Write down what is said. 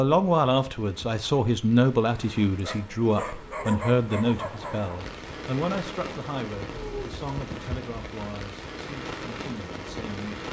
A long while afterwards I saw his noble attitude as he drew up and heard the note of his bell, and when I struck the high road the song of the telegraph wires seemed to continue the same music.